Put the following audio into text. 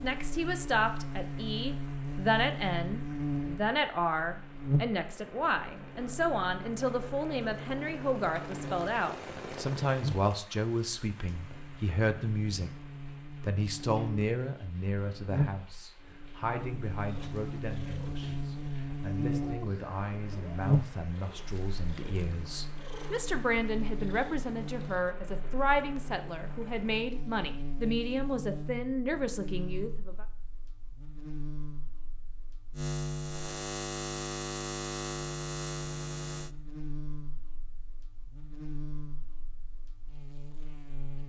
Next he was stopped at E, then at N, then at R, and next at Y, and so on until the full name of Henry Hogarth was spelled out. Sometimes whilst Joe was sweeping, he heard the music. Then he stole nearer and nearer to the house, hiding behind rhododendron bushes, and listening with eyes and mouth and nostrils and ears. Mr. Brandon had been represented to her as a thriving settler who had made money. The medium was a thin, nervous-looking youth of about...